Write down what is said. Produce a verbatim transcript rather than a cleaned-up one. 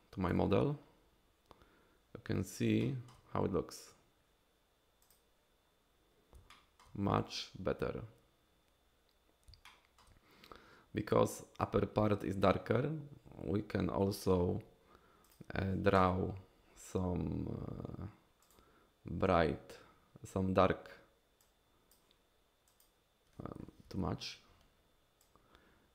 to my model, you can see how it looks. Much better. Because upper part is darker, we can also uh, draw some uh, bright, some dark um, to match.